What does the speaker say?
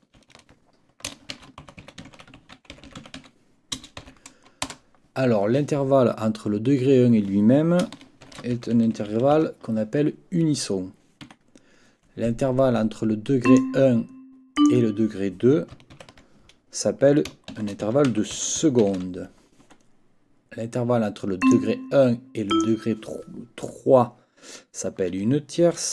Alors, l'intervalle entre le degré 1 et lui-même est un intervalle qu'on appelle unisson. L'intervalle entre le degré 1 et le degré 2 s'appelle un intervalle de seconde. L'intervalle entre le degré 1 et le degré 3 s'appelle une tierce.